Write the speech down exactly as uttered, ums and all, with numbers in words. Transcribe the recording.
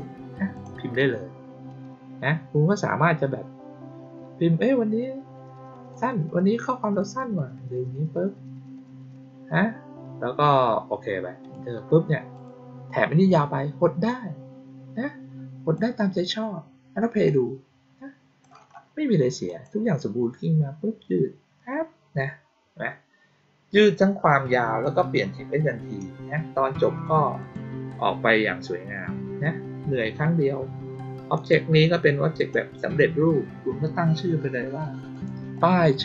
พิมพ์ได้เลยนะคุณก็สามารถจะแบบพิมพ์เอ้ยวันนี้สั้นวันนี้ข้อความเราสั้นกว่าเดี๋ยวนี้ปุ๊บฮะแล้วก็โอเคไปเจอปุ๊บเนี่ยแถบอันนี้ยาวไปหดได้นะหดได้ตามใจชอบแล้วเพย์ดูนะไม่มีอะไรเสียทุกอย่างสมบูรณ์ขึ้นมาปุ๊บยืดครับนะนะยืดทั้งความยาวแล้วก็เปลี่ยนทิปได้ทันทีนะตอนจบก็ออกไปอย่างสวยงามนะเหนื่อยครั้งเดียวอ็อบเจกต์นี้ก็เป็นอ็อบเจกต์แบบสำเร็จรูปคุณก็ตั้งชื่อไปเลยว่าป้าย